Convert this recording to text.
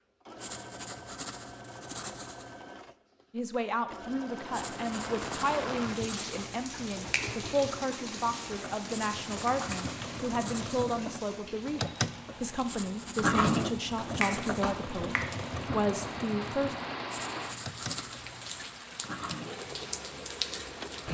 his way out through the cut and was quietly engaged in emptying the full cartridge boxes of the National Guardsmen who had been killed on the slope of the Redan. His company, the same which had shot Jean Prouvaire the poet, was the first